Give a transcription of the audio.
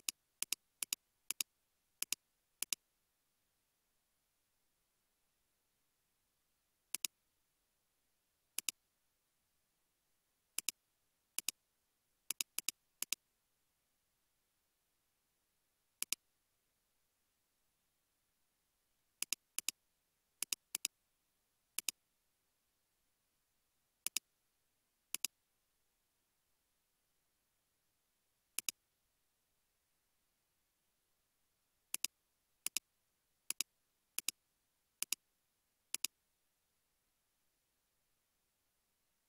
(no speech)